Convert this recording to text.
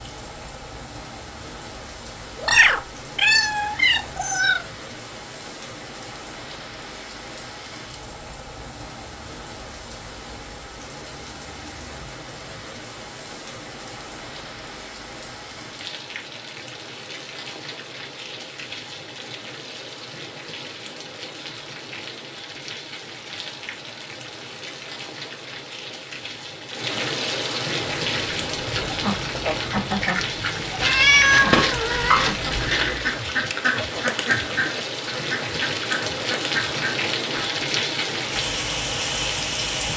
(no speech)